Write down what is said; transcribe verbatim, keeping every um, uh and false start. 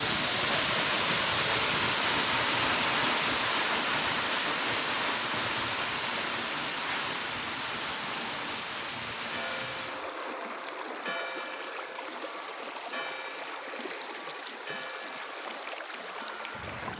(no speech)